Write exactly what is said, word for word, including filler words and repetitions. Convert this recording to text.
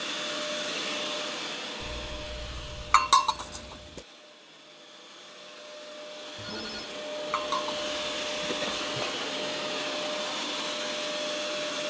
(no speech)